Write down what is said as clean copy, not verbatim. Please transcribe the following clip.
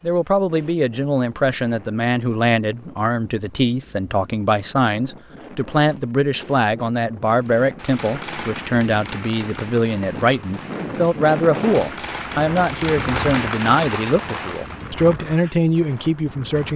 There will probably be a general impression that the man who landed, armed to the teeth and talking by signs, to plant the British flag on that barbaric temple, which turned out to be the pavilion at Brighton, felt rather a fool. I am not here concerned to deny that he looked a fool. Strove to entertain you and keep you from searching